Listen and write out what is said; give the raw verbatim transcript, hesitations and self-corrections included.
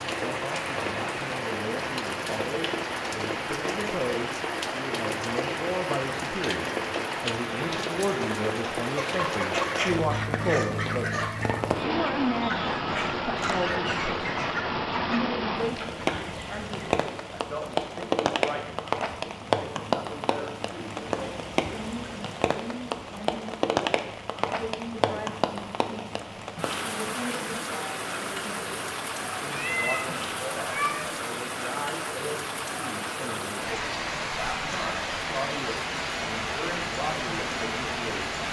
She lost control, but you were mad at all these things. And you were late arguing. I felt the thing was right. Nothing better to do. Taking the drive from the street. She was in the side. Walking with the eyes of the street. Last time, body lift. And during body lift, they usually